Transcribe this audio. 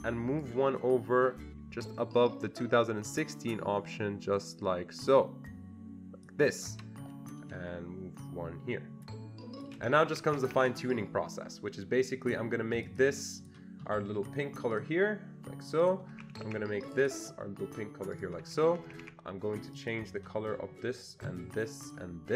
and move one over just above the 2016 option, just like so, like this, and move one here. And now just comes the fine-tuning process, which is basically I'm gonna make this our little pink color here, like so. I'm gonna make this our little pink color here, like so. I'm going to change the color of this and this and this.